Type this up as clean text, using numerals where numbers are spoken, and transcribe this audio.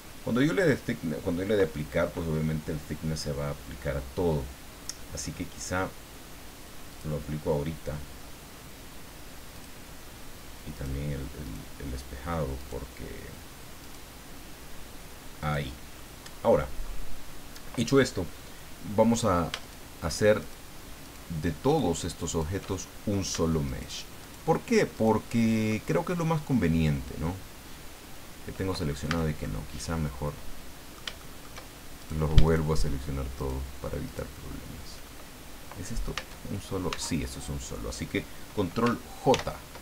Cuando yo le dé aplicar, pues obviamente el thickness se va a aplicar a todo. Así que quizá lo aplico ahorita. Y también el despejado, porque ahí. Ahora, hecho esto, vamos a hacer de todos estos objetos un solo mesh. ¿Por qué? Porque creo que es lo más conveniente, ¿no? Que tengo seleccionado y que no, quizá mejor los vuelvo a seleccionar todos para evitar problemas. ¿Es esto un solo? Sí, esto es un solo. Así que control J